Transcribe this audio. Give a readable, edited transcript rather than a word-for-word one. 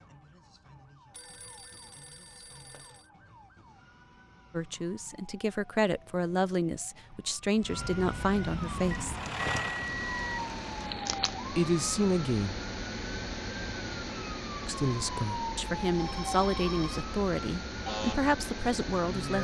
Virtues, and to give her credit for a loveliness which strangers did not find on her face. It is seen again. In the sky. For him in consolidating his authority, and perhaps the present world is less